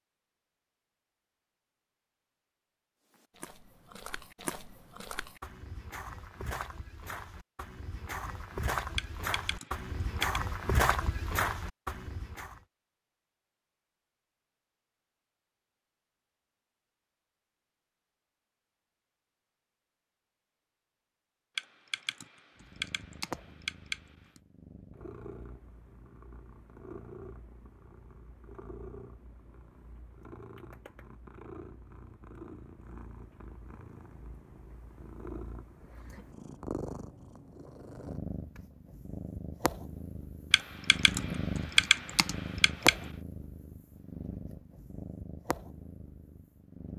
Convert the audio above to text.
(no speech)